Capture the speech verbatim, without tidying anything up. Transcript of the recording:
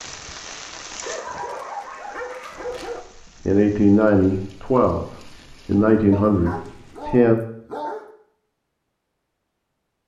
In eighteen ninety, twelve. In nineteen hundred, ten.